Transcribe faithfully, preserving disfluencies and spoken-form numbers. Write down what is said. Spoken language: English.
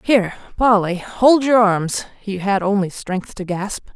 "Here, Polly, hold your arms," he had only strength to gasp.